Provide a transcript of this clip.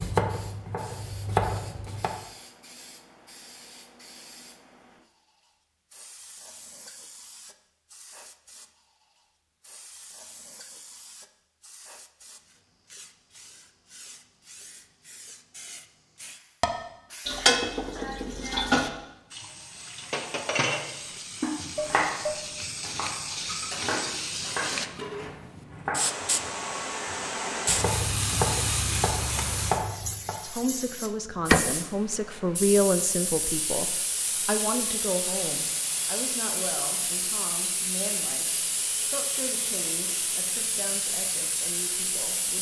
Homesick for Wisconsin, homesick for real and simple people. I wanted to go home. I was not well, and Tom, man-like, felt sure to change a trip down to Essex and meet people.